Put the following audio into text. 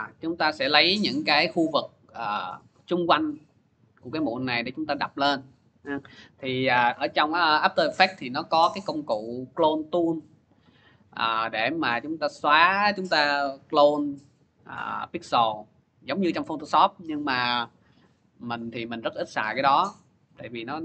chúng ta sẽ lấy những cái khu vực chung quanh của cái mụn này để chúng ta đập lên. Thì ở trong After Effects thì nó có cái công cụ clone tool để mà chúng ta xóa, chúng ta clone pixel giống như trong Photoshop, nhưng mà mình thì mình rất ít xài cái đó, tại vì nó